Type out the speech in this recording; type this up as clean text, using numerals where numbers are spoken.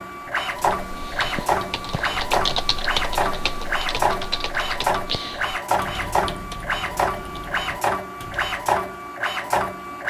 (no speech)